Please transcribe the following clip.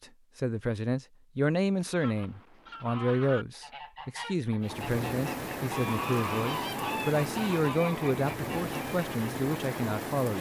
said the President. "Your name and surname?" Andre rose. "Excuse me, Mr. President," he said in a clear voice, "but I see you are going to adopt a course of questions to which I cannot follow you.